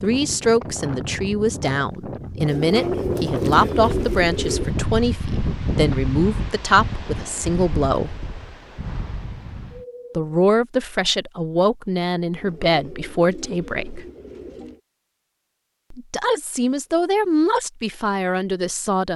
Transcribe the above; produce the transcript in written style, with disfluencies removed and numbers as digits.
3 strokes and the tree was down. In a minute, he had lopped off the branches for 20 feet, then removed the top with a single blow. The roar of the freshet awoke Nan in her bed before daybreak. "It does seem as though there must be fire under this sawdust,"